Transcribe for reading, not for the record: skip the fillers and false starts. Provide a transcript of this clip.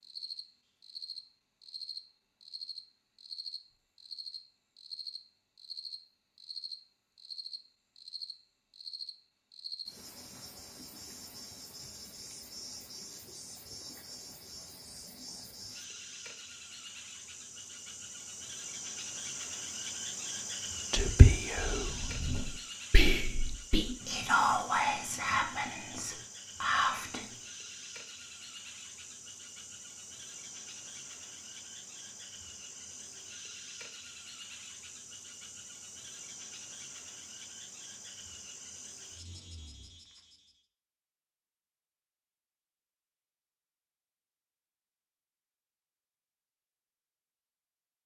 (no speech)